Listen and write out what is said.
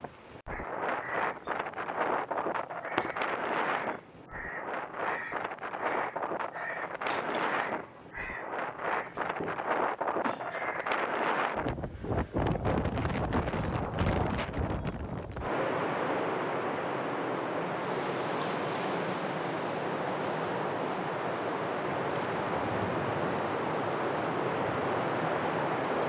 (no speech)